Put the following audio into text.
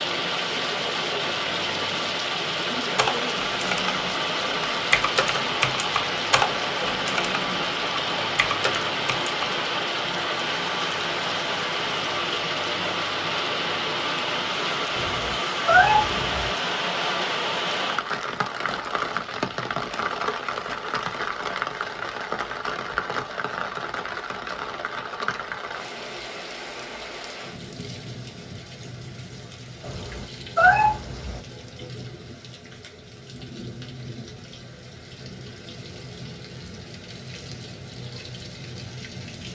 (no speech)